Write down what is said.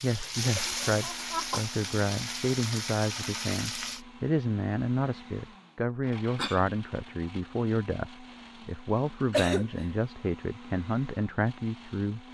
Yes, cried Dr. Gride, shading his eyes with his hand. It is a man, and not a spirit. Discovery of your fraud and treachery before your death. If wealth, revenge, and just hatred can hunt and track you through